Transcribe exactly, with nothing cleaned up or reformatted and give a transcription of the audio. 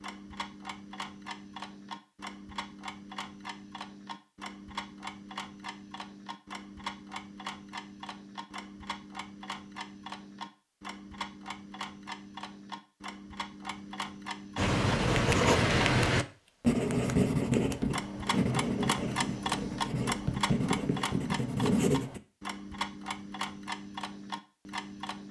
(no speech)